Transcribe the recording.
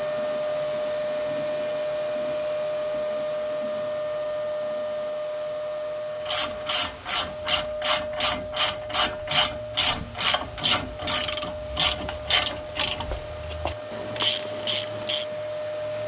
(no speech)